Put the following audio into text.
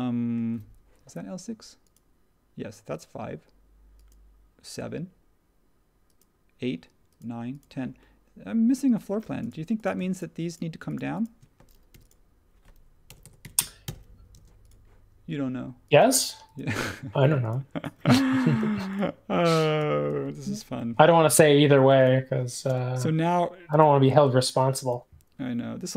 Is that L6? Yes, that's 5, 7, 8, 9, 10. I'm missing a floor plan. Do you think that means that these need to come down? You don't know. Yes? Yeah. I don't know. Oh, this is fun. I don't want to say either way because so now I don't want to be held responsible. I know. This